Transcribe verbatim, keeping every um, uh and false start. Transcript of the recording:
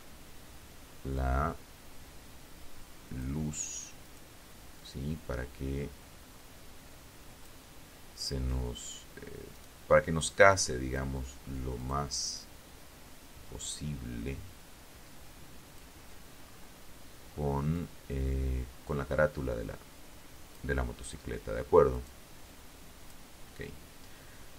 la luz, ¿sí? Para que se nos eh, para que nos case, digamos, lo más posible con, eh, con la carátula de la, de la motocicleta, ¿de acuerdo? Okay.